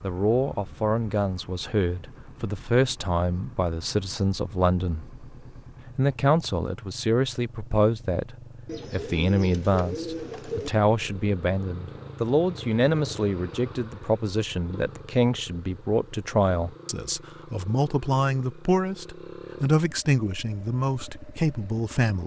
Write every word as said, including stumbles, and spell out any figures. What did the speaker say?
The roar of foreign guns was heard for the first time by the citizens of London. In the council it was seriously proposed that, if the enemy advanced, the tower should be abandoned. The Lords unanimously rejected the proposition that the king should be brought to trial. Of multiplying the poorest and of extinguishing the most capable families.